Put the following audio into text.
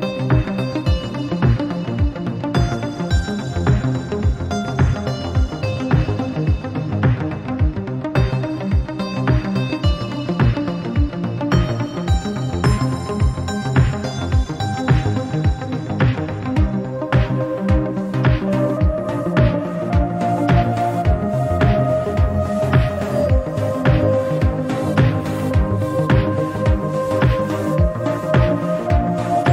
(no speech)